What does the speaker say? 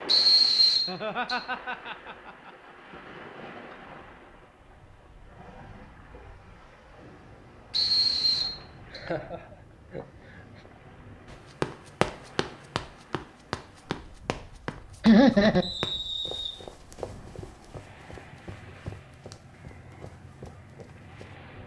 (no speech)